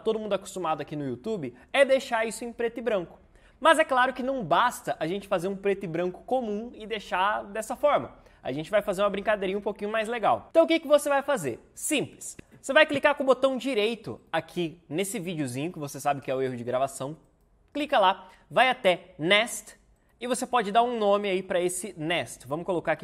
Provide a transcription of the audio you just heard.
todo mundo acostumado aqui no YouTube, é deixar isso em preto e branco. Mas é claro que não basta a gente fazer um preto e branco comum e deixar dessa forma. A gente vai fazer uma brincadeirinha um pouquinho mais legal. Então o que você vai fazer? Simples. Você vai clicar com o botão direito aqui nesse videozinho, que você sabe que é o erro de gravação. Clica lá, vai até Nest e você pode dar um nome aí para esse Nest. Vamos colocar aqui